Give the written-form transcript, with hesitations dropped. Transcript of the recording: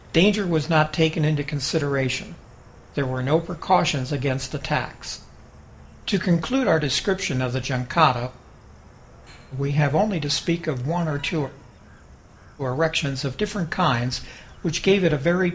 Danger was not taken into consideration. There were no precautions against attacks. To conclude our description of the jangada, we have only to speak of one or two erections of different kinds which gave it a very